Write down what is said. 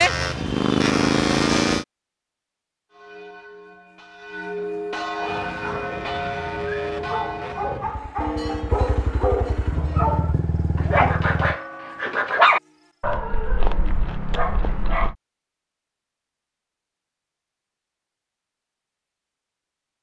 (no speech)